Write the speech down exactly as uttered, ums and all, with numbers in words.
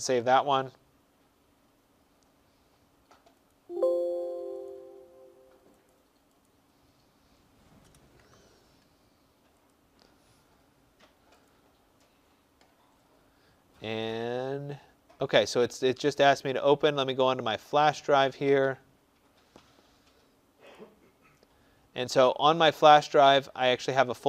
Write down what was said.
Save that one. And okay, so it's it just asked me to open. Let me go onto my flash drive here. And so on my flash drive, I actually have a folder